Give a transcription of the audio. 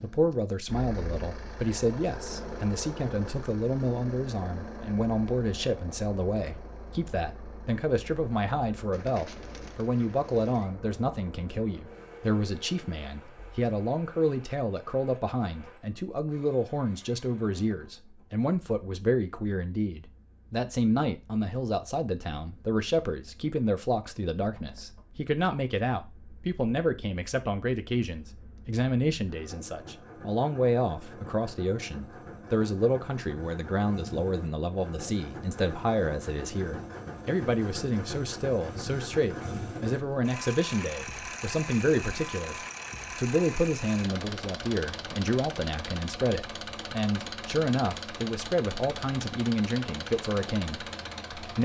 The poor brother smiled a little, but he said yes, and the sea captain took the little mill under his arm and went on board his ship and sailed away. "Keep that, then cut a strip of my hide for a belt, for when you buckle it on, there's nothing can kill you." There was a chief man. He had a long curly tail that curled up behind, and 2 ugly little horns just over his ears, and 1 foot was very queer indeed. That same night, on the hills outside the town, there were shepherds, keeping their flocks through the darkness. He could not make it out. People never came except on great occasions, examination days and such. A long way off, across the ocean, there is a little country where the ground is lower than the level of the sea, instead of higher as it is here. Everybody was sitting so still, so straight, as if it were an exhibition day, or something very particular. So Billy put his hand in the bull's left ear, and drew out the napkin and spread it. And, sure enough, it was spread with all kinds of eating and drinking fit for a king.